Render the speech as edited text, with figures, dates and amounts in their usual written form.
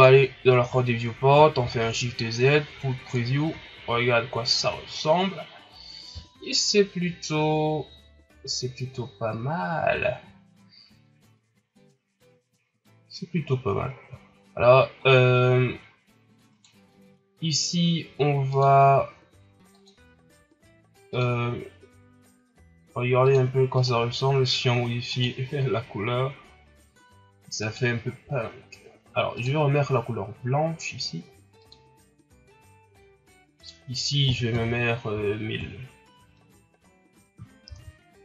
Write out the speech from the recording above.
On va aller dans la croix des viewports, on fait un Shift Z pour preview, on regarde quoi ça ressemble. Et c'est plutôt pas mal. C'est plutôt pas mal. Alors, ici, on va regarder un peu quand ça ressemble. Si on modifie la couleur, ça fait un peu punk. Alors, je vais remettre la couleur blanche ici. Ici, je vais me mettre 1000.